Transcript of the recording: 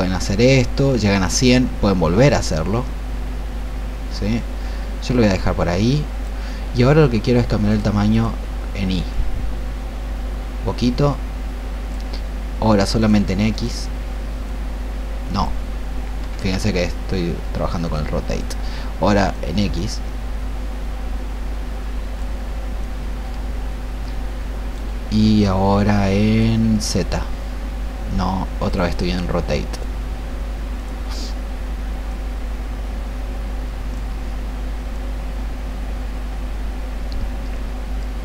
pueden hacer esto, llegan a 100, pueden volver a hacerlo, ¿sí? Yo lo voy a dejar por ahí. Y ahora lo que quiero es cambiar el tamaño en Y. Poquito. Ahora solamente en X. No. Fíjense que estoy trabajando con el rotate. Ahora en X. Y ahora en Z. No, otra vez estoy en rotate.